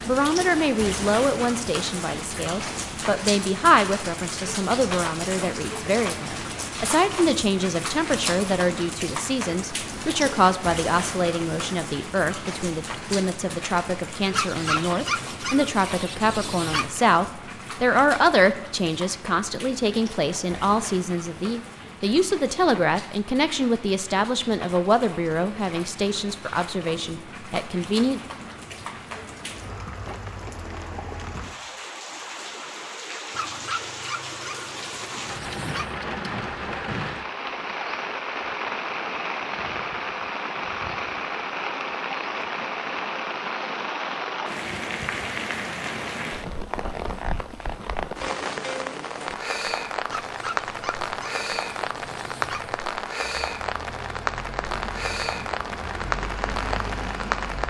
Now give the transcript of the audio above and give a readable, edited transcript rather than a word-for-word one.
Barometer may read low at one station by the scale, but may be high with reference to some other barometer that reads very low. Aside from the changes of temperature that are due to the seasons, which are caused by the oscillating motion of the Earth between the limits of the Tropic of Cancer on the north and the Tropic of Capricorn on the south, there are other changes constantly taking place in all seasons of the year. The use of the telegraph, in connection with the establishment of a weather bureau having stations for observation at convenient